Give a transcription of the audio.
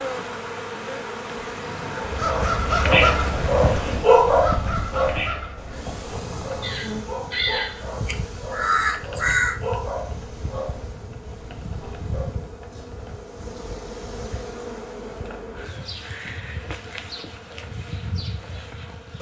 (no speech)